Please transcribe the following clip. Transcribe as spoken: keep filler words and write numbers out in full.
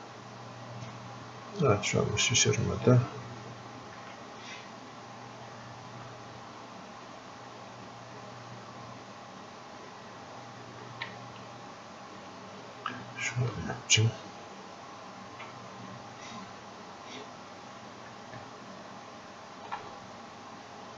Evet, şu anda şişirmedi. Şöyle yapacağım.